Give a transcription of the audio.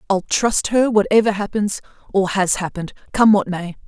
I'll trust her whatever happens or has happened, come what may.